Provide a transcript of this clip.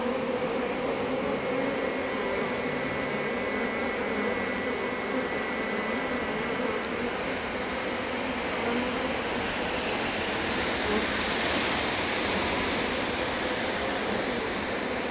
(no speech)